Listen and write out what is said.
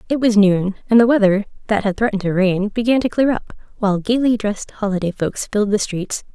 It was noon, and the weather, that had threatened to rain, began to clear up, while gaily dressed holiday folks filled the streets,